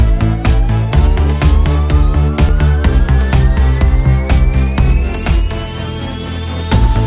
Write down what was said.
(no speech)